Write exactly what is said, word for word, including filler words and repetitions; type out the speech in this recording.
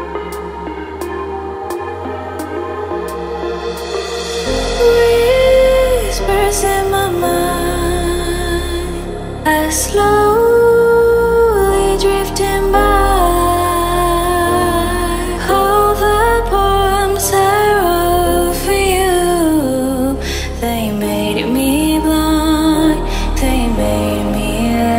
Whispers in my mind, I slowly drifting by. All the poems I wrote for you, they made me blind, they made me